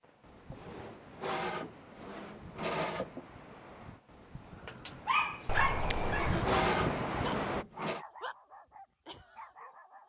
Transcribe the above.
(no speech)